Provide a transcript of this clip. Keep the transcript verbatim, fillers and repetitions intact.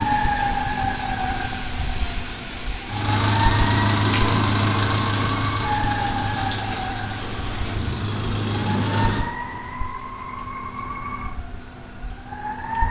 (no speech)